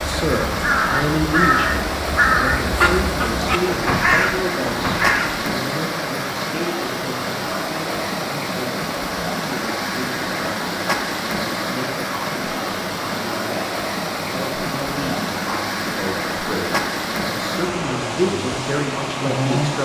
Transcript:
Sir, I am in leadership. Certainly, this was very much like the